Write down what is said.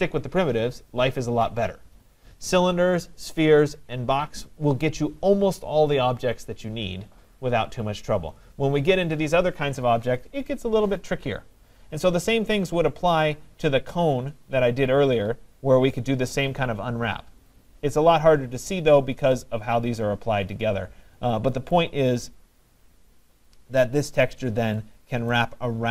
stick with the primitives, life is a lot better. Cylinders, spheres, and box will get you almost all the objects that you need without too much trouble. When we get into these other kinds of objects, it gets a little bit trickier. And so the same things would apply to the cone that I did earlier, where we could do the same kind of unwrap. It's a lot harder to see, though, because of how these are applied together. But the point is that this texture then can wrap around